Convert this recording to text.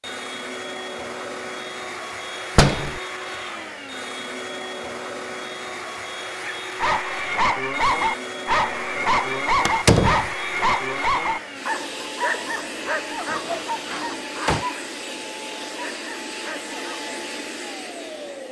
(no speech)